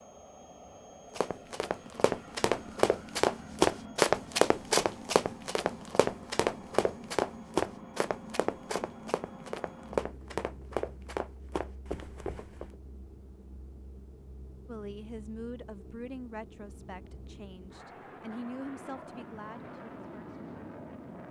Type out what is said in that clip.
His mood of brooding retrospect changed, and he knew himself to be glad to